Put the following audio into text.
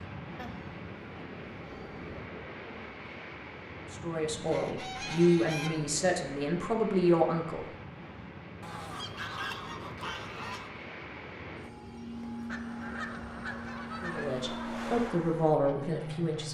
Destroy us all. You and me, certainly, and probably your uncle. Over the edge. Up the revolver within a few inches